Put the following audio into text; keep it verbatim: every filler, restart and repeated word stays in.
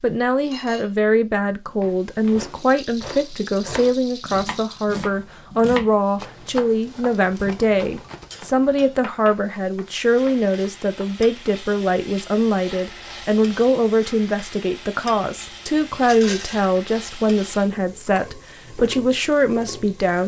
But Nelly had a very bad cold, and was quite unfit to go sailing across the harbour on a raw, chilly November day. Somebody at the harbour head would surely notice that the Big Dipper light was unlighted, and would go over to investigate the cause. Too cloudy to tell just when the sun had set, but she was sure it must be down